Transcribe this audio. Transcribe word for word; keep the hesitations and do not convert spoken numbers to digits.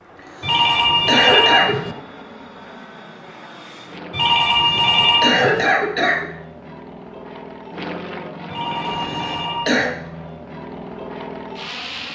(no speech)